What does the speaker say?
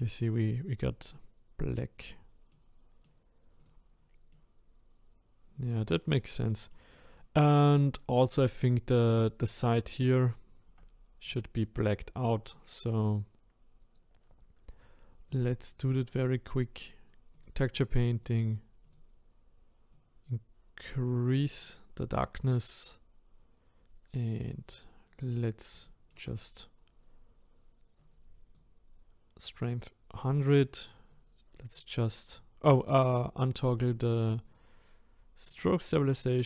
You see we got black. Yeah, that makes sense. And also I think the side here should be blacked out. So let's do that very quick. Texture painting. Increase the darkness. And let's just strength 100. Let's just untoggle the stroke stabilization.